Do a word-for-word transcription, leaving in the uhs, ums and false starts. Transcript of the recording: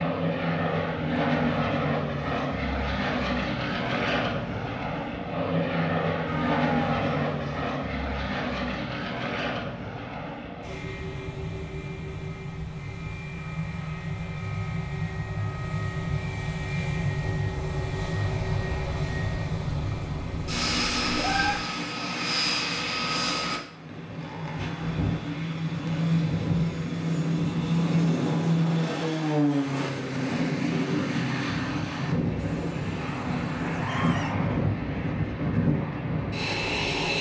(no speech)